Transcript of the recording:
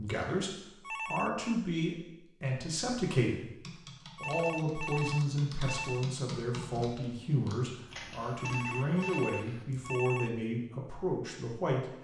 gathers are to be antisepticated. All the poisons and pestilence of their faulty humors are to be drained away before they may approach the white